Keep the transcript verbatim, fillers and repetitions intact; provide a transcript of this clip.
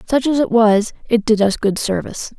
Such as it was, it did us good service.